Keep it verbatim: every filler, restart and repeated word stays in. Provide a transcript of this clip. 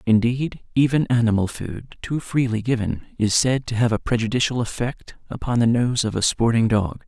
Indeed, even animal food, too freely given, is said to have a prejudicial effect upon the nose of a sporting dog.